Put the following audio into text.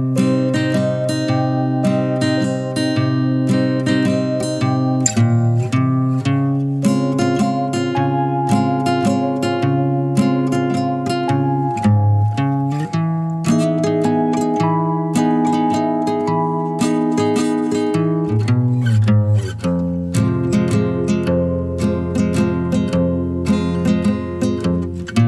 (no speech)